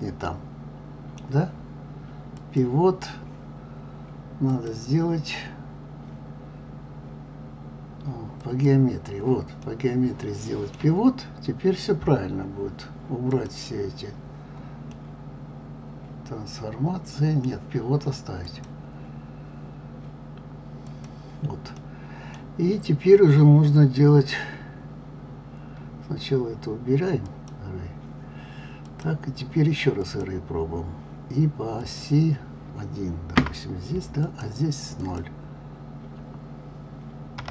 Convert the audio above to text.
И там. Да? Пивот надо сделать по геометрии. Вот, по геометрии сделать пивот. Теперь все правильно будет. Убрать все эти трансформации. Нет, пивот оставить. Вот. И теперь уже можно делать... Сначала это убираем. Так, и теперь еще раз array пробуем. И по оси 1, допустим, здесь, да, а здесь 0.